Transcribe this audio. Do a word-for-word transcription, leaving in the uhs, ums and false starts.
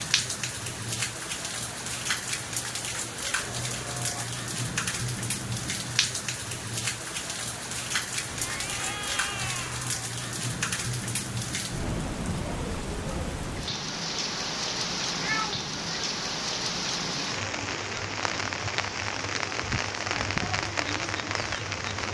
(no speech)